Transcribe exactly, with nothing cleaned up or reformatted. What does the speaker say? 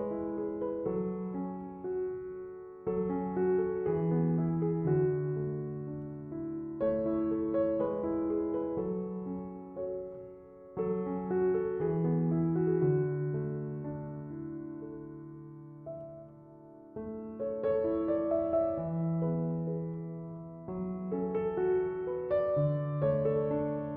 (no speech)